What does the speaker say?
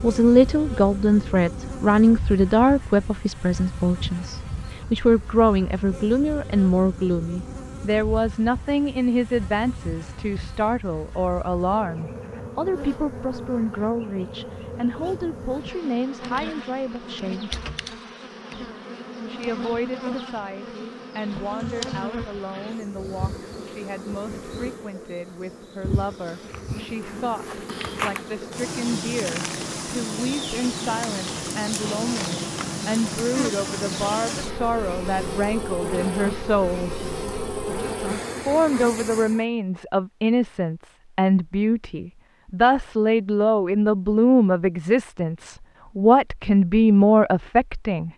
was a little golden thread running through the dark web of his present fortunes, which were growing ever gloomier and more gloomy. There was nothing in his advances to startle or alarm. Other people prosper and grow rich, and hold their paltry names high and dry above shame. She avoided society, and wandered out alone in the walks she had most frequented with her lover. She thought, like the stricken deer, to weep in silence and loneliness, and brood over the barbed sorrow that rankled in her soul, formed over the remains of innocence and beauty, thus laid low in the bloom of existence. What can be more affecting?